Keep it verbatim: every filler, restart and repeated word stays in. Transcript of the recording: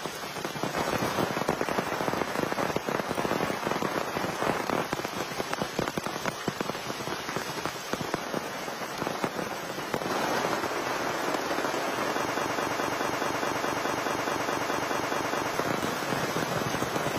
(no speech)